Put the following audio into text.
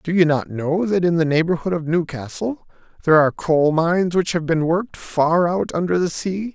Do you not know that in the neighborhood of Newcastle there are coal mines which have been worked far out under the sea,